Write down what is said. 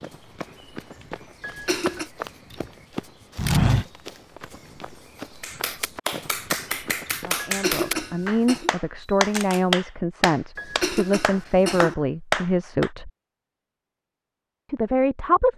Ambrose, a means of extorting Naomi's consent to listen favorably to his suit. To the very top of